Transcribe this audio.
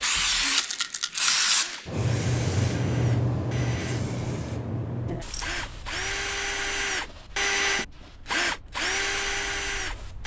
(no speech)